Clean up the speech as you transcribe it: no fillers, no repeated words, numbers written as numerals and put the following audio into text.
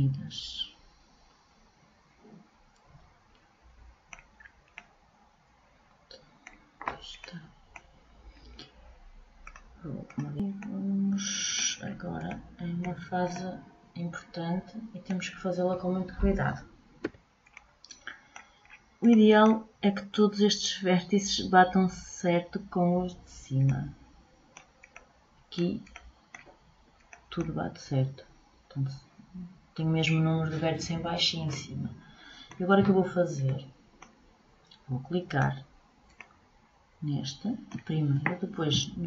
Unidos. Vamos agora em uma fase importante e temos que fazê-la com muito cuidado. O ideal é que todos estes vértices batam certo com os de cima. Aqui tudo bate certo. Portanto, tenho o mesmo número de vértices em baixo e em cima. E agora o que eu vou fazer? Vou clicar neste primeiro, depois